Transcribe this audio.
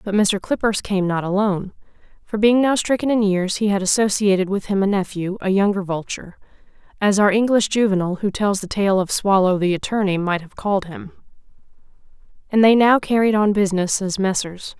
But Mr. Clippurse came not alone, for being now stricken in years, he had associated with him a nephew, a younger Vulture, as our English Juvenal who tells the tale of Swallow the Attorney might have called him. And they now carried on business as Messrs.